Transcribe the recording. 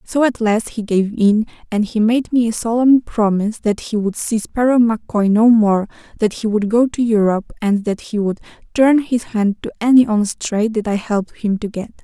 So at last he gave in, and he made me a solemn promise that he would see Sparrow McCoy no more, that he would go to Europe, and that he would turn his hand to any honest trade that I helped him to get.